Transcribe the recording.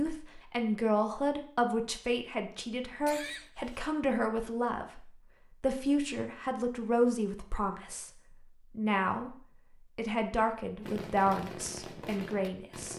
youth and girlhood, of which fate had cheated her, had come to her with love. The future had looked rosy with promise. Now, it had darkened with dourness and grayness.